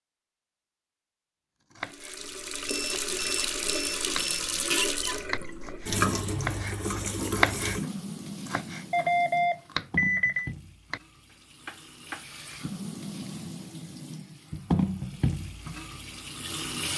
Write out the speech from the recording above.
(no speech)